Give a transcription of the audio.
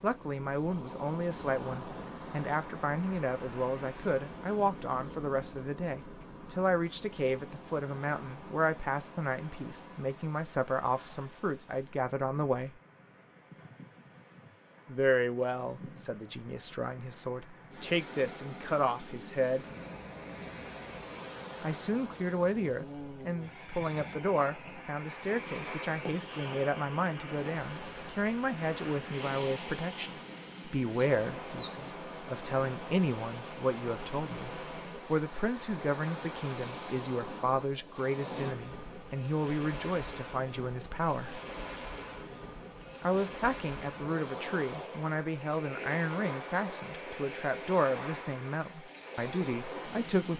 Luckily, my wound was only a slight one, and after binding it up as well as I could, I walked on for the rest of the day, till I reached a cave at the foot of a mountain, where I passed the night in peace, making my supper off some fruits I had gathered on the way. "Very well," said the genius, drawing his sword. "Take this and cut off his head." I soon cleared away the earth, and pulling up the door, found a staircase which I hastily made up my mind to go down, carrying my hatchet with me by way of protection. "Beware," he said, "of telling anyone what you have told me, for the prince who governs the kingdom is your father's greatest enemy, and he will be rejoiced to find you in his power." I was hacking at the root of a tree, when I beheld an iron ring fastened to a trap door of the same metal. My duty I took with